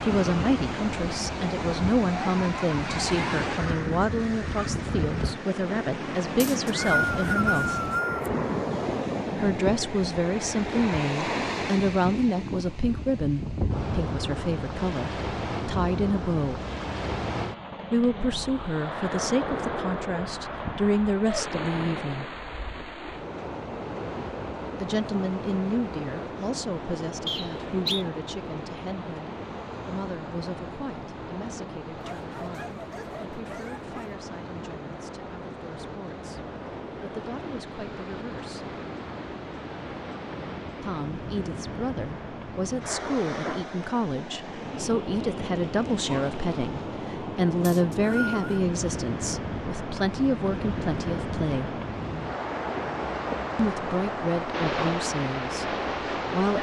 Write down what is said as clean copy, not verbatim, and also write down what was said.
She was a mighty huntress, and it was no uncommon thing to see her coming waddling across the fields with a rabbit as big as herself in her mouth. Her dress was very simply made, and around the neck was a pink ribbon — pink was her favorite color — tied in a bow. We will pursue her for the sake of the contrast during the rest of the evening. The gentleman in New Deer also possessed a cat who reared a chicken to henhood. The mother was of a quiet, domesticated turn of mind, and preferred fireside enjoyments to out-of-door sports. But the daughter was quite the reverse. Tom, Edith's brother, was at school at Eton College, so Edith had a double share of petting, and led a very happy existence, with plenty of work and plenty of play. With bright red or blue sails, while